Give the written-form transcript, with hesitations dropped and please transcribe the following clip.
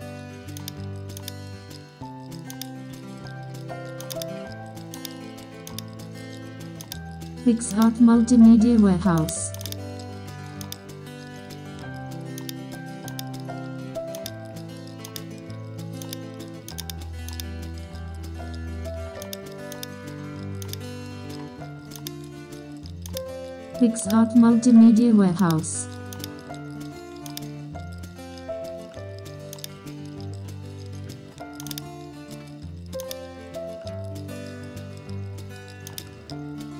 Pixart Multimedia Warehouse. Pixart Multimedia Warehouse.